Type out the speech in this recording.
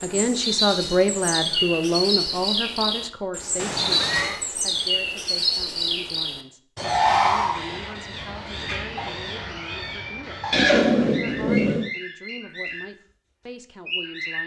Again she saw the brave lad who, alone of all her father's court save she, had dared to face Count William's lions. Again, the remembrance of childhood daring and her dream of what might face Count William's lions.